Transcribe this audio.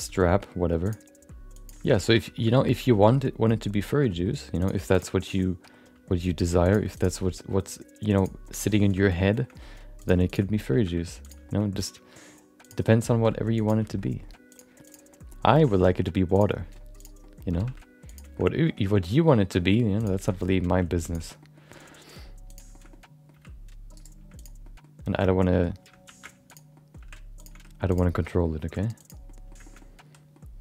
strap, whatever. Yeah, so if you want it to be furry juice, if that's what you desire, if that's what's sitting in your head, then it could be furry juice. It just depends on whatever you want it to be. I would like it to be water. What you want it to be, that's not really my business. And I don't want to control it, okay?